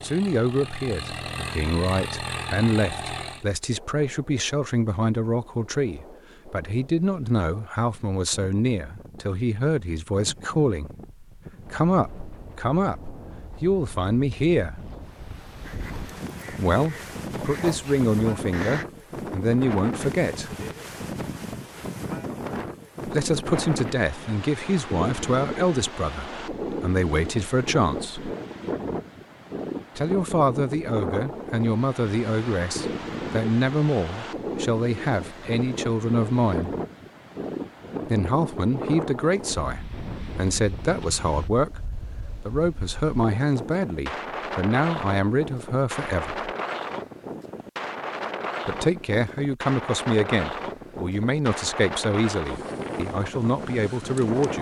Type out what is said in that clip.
Soon the ogre appeared. The king right and left, lest his prey should be sheltering behind a rock or tree. But he did not know Halfman was so near till he heard his voice calling, "Come up, come up, you'll find me here." "Well, put this ring on your finger, and then you won't forget. Let us put him to death and give his wife to our eldest brother." And they waited for a chance. "Tell your father the ogre and your mother the ogress that nevermore shall they have any children of mine." Then Halfman heaved a great sigh and said, "That was hard work. The rope has hurt my hands badly, but now I am rid of her forever. But take care how you come across me again, or you may not escape so easily. I shall not be able to reward you."